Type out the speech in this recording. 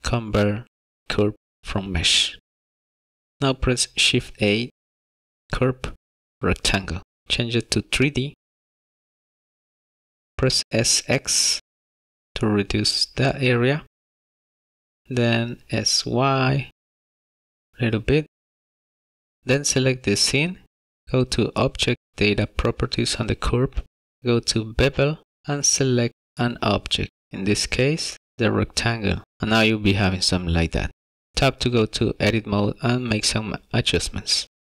convert curve from mesh. Now press Shift A, curve, rectangle. Change it to 3D. Press SX to reduce that area. Then SY, a little bit. Then select the scene. Go to Object Data Properties on the curve. Go to Bevel and select an object. In this case, the rectangle. And now you'll be having something like that. Tap to go to Edit Mode and make some adjustments.